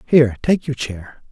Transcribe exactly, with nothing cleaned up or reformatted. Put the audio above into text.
Here, take your chair.